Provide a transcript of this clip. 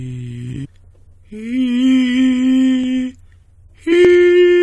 (no speech)